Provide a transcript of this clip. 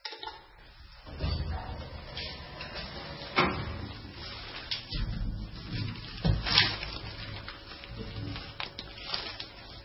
(no speech)